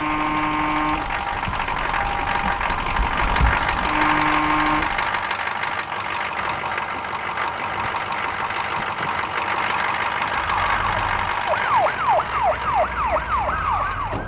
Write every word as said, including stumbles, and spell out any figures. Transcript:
(no speech)